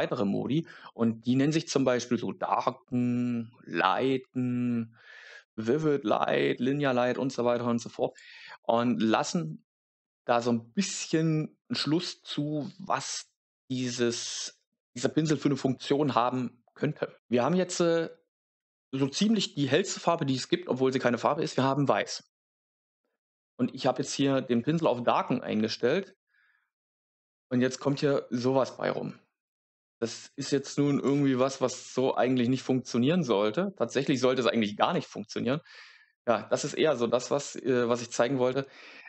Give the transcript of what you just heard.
weitere Modi und die nennen sich zum Beispiel so Darken, Lighten, Vivid Light, Linear Light und so weiter und so fort und lassen da so ein bisschen einen Schluss zu, was dieser Pinsel für eine Funktion haben könnte. Wir haben jetzt so ziemlich die hellste Farbe, die es gibt, obwohl sie keine Farbe ist. Wir haben Weiß. Und ich habe jetzt hier den Pinsel auf Darken eingestellt. Und jetzt kommt hier sowas bei rum. Das ist jetzt nun irgendwie was so eigentlich nicht funktionieren sollte. Tatsächlich sollte es eigentlich gar nicht funktionieren. Ja, das ist eher so das, was ich zeigen wollte.